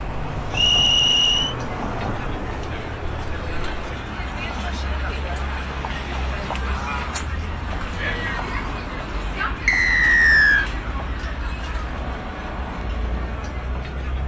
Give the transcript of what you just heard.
(no speech)